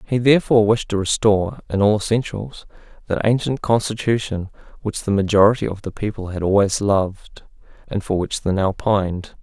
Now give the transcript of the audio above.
He therefore wished to restore, in all essentials, that ancient constitution which the majority of the people had always loved, and for which they now pined.